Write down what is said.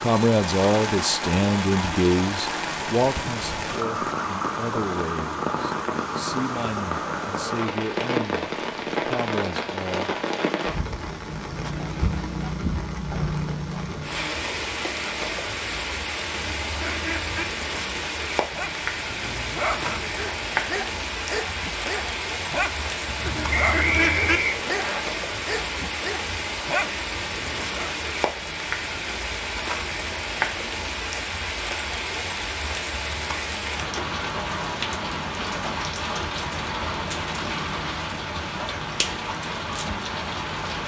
Comrades all, they stand and gaze, walk henceforth in other ways. See my neck, and save your own, comrades all.